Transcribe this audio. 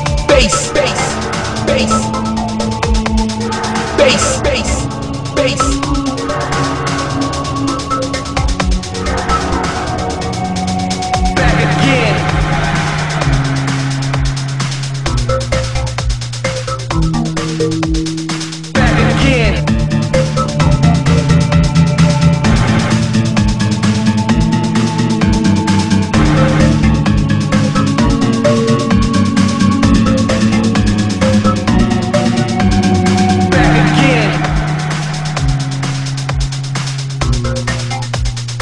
Bass, bass, bass, bass, bass, bass. Back again. Back again.